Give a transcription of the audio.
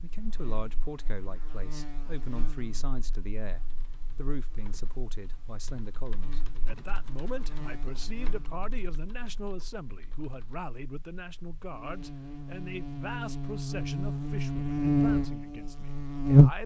We came to a large portico-like place, open on 3 sides to the air, the roof being supported by slender columns. At that moment I perceived a party of the National Assembly, who had rallied with the National Guards, and a vast procession of fishwomen advancing against me.